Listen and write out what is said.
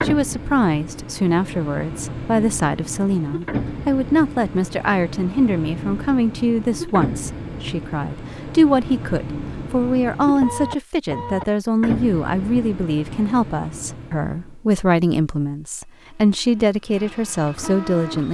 She was surprised, soon afterwards, by the sight of Selina. "I would not let Mr. Ireton hinder me from coming to you this once," she cried, "do what he could, for we are all in such a fidget that there's only you I really believe can help us." Her with writing implements, and she dedicated herself so diligently